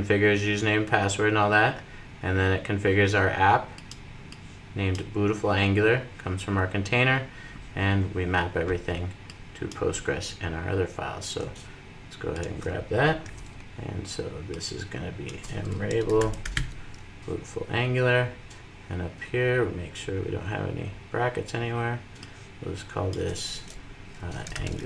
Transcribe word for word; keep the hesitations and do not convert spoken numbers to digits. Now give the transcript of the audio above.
configures username, password, and all that, and then it configures our app named Beautiful Angular, comes from our container, and we map everything to Postgres and our other files. So let's go ahead and grab that. And so this is going to be mrabel Beautiful Angular, and up here we make sure we don't have any brackets anywhere. We'll just call this uh, Angular.